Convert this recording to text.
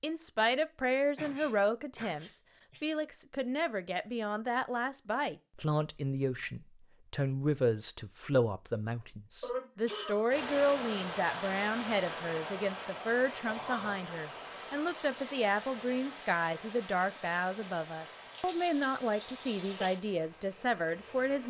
In spite of prayers and heroic attempts, Felix could never get beyond that last bite. Plant in the ocean, turn rivers to flow up the mountains. The Story Girl leaned that brown head of hers against the fir trunk behind her and looked up at the apple-green sky through the dark boughs above us. The world may not like to see these ideas dissevered, for it has